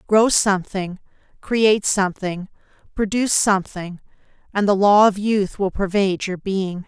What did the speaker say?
grow something, create something, produce something, and the law of youth will pervade your being.